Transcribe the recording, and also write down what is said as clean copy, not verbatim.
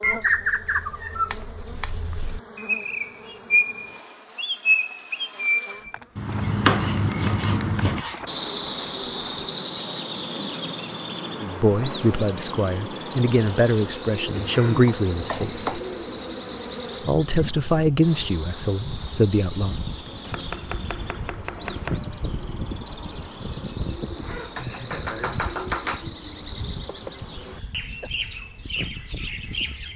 "Boy," replied the squire, and again a better expression had shown briefly in his face. "I'll testify against you, Excellence," said the outlaw.